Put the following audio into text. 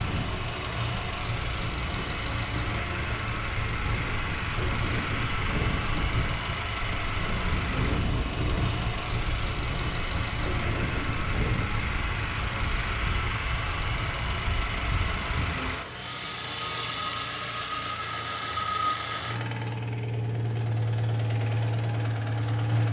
(no speech)